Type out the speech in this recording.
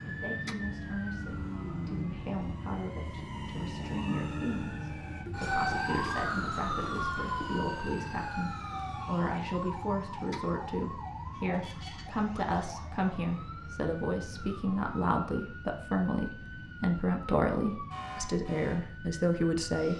Thank you most earnestly to inhale the power of it to restrain your feelings. The prosecutor said in a rapid whisper to the old police captain, or I shall be forced to resort to. Here, come to us, come here, said a voice, speaking not loudly, but firmly and peremptorily. His air, as though he would say,